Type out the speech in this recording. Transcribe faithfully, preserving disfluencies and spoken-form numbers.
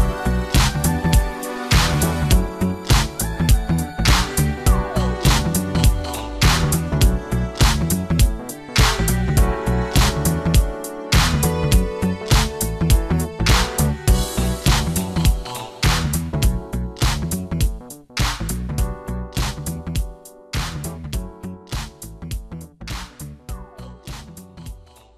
(no speech)